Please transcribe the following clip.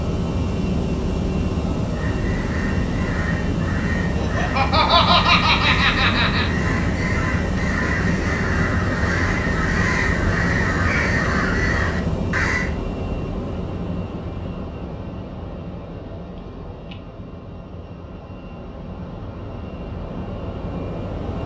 (no speech)